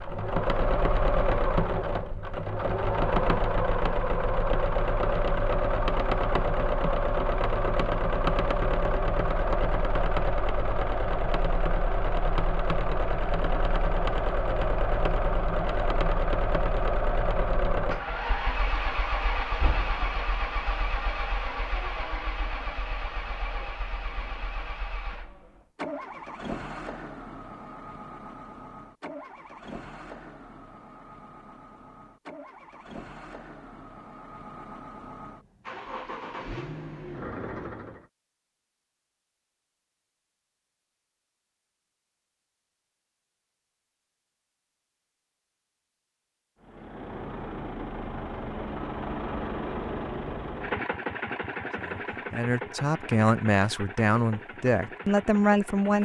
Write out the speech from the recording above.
and her top gallant masts were down on deck. Let them run from one